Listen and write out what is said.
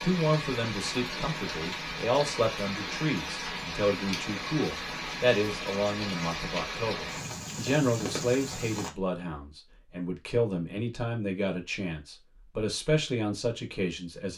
Too warm for them to sleep comfortably, they all slept under trees until it grew too cool, that is, along in the month of October. In general, the slaves hated bloodhounds and would kill them any time they got a chance, but especially on such occasions as